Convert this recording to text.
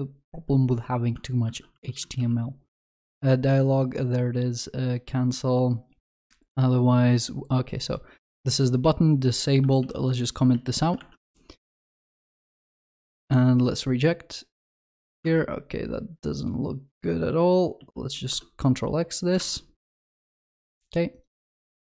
the problem with having too much HTML. Dialog, there it is, cancel. Otherwise, okay, so this is the button disabled. Let's just comment this out and let's reject here. Okay, that doesn't look good at all. Let's just Ctrl X this. Okay,